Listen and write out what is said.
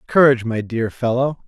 Courage, my dear fellow.